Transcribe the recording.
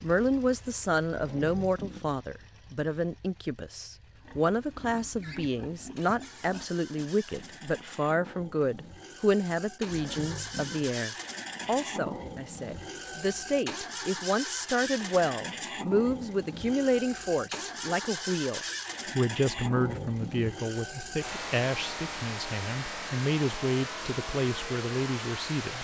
Merlin was the son of no mortal father, but of an incubus, one of a class of beings not absolutely wicked, but far from good, who inhabit the regions of the air. Also, I say, the state, if once started well, moves with accumulating force, like a wheel. Who had just emerged from the vehicle with a thick ash stick in his hand, and made his way to the place where the ladies were seated.